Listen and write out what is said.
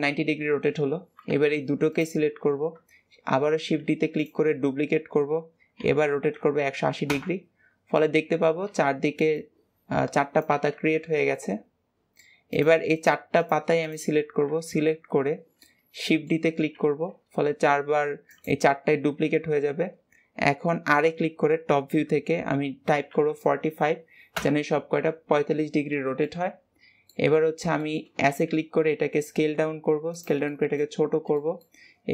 90 degree rotate হলো। এবার এই দুটোকেই সিলেক্ট করব, আবারও শিফট ডিতে ক্লিক করে ডুপ্লিকেট করব, এবার রোটেট করব 180 ডিগ্রি। ফলে দেখতে পাবো চারদিকে 4টা পাতা ক্রিয়েট হয়ে গেছে। এবার এই 4টা পাতাই আমি সিলেক্ট করব, সিলেক্ট করে শিফট ডিতে ক্লিক করব, ফলে 4বার এই 4টাই ডুপ্লিকেট হয়ে যাবে। এখন আরে ক্লিক করে টপ ভিউ থেকে আমি টাইপ করব 45, যেন সব কয়টা 45 ডিগ্রি রোটেট হয়। এবার হচ্ছে আমি অ্যাসে ক্লিক করে এটাকে স্কেল ডাউন করব, স্কেল ডাউন করে এটাকে ছোট করব।